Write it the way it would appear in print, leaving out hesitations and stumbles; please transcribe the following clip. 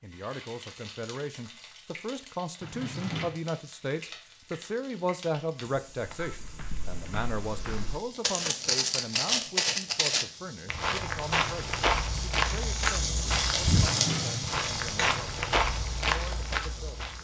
In the Articles of Confederation, the first Constitution of the United States, the theory was that of direct taxation, and the manner was to impose upon the states an amount which each was to furnish to the common treasury, to defray expenditures of common defense and general government, or the public buildings.